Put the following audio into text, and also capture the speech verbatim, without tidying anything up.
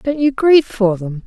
Don't you grieve for them?